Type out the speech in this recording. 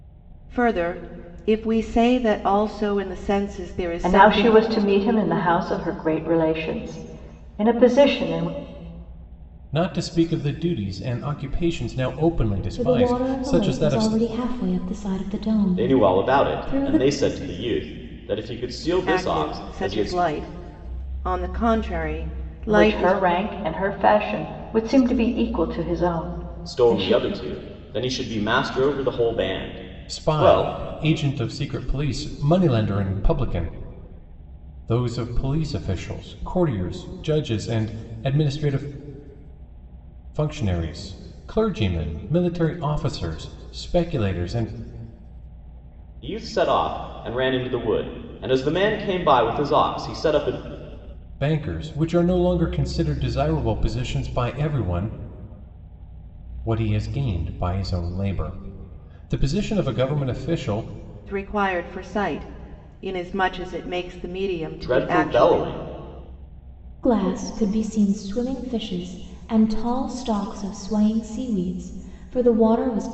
Further, if we say that also in the senses there is something... And now she was to meet him in the house of her great relations, in a position in... Not to speak of the duties and occupations now openly despised, such as that of... already halfway up the side of the dome. They knew all about it, and they said to the youth that if he could steal this ox... such as life. On the contrary, life... Which her rank and her fashion would seem to be equal to his own. Stole the other two, then he should be master over the whole band. Spy, agent of secret police, moneylender and publican. Those of police officials, courtiers, judges, and administrative functionaries, clergymen, military officers, speculators, and... The youth set off and ran into the wood, and as the man came by with his ox, he set up a... Bankers, which are no longer considered desirable positions by everyone, what he has gained by his own labor. The position of a government official... required for sight, inasmuch as it makes the medium to dreadful bellowing. Glass could be seen swimming fishes and tall stalks of swaying seaweeds, for the water was